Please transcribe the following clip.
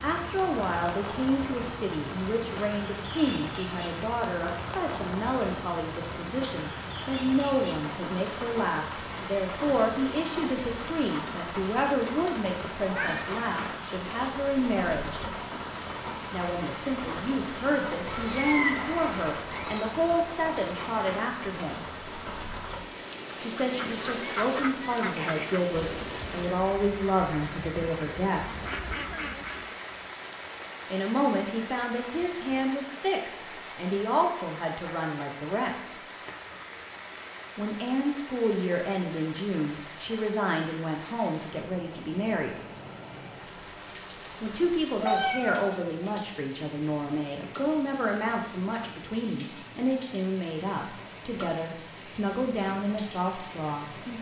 After a while they came to a city in which reigned a king who had a daughter of such a melancholy disposition that no one could make her laugh. Therefore he issued a decree that whoever would make the princess laugh should have her in marriage. Now when the simple youth heard this he ran before her, and the whole 7 trotted after him. She said she was just broken hearted about Gilbert, and would always love him to the day of her death. In a moment he found that his hand was fixed, and he also had to run like the rest. When Anne's school year ended in June, she resigned and went home to get ready to be married. When two people don't care overly much for each other, Nora May, a girl never amounts to much between them, and they soon made up, together, snuggled down in the soft straw, and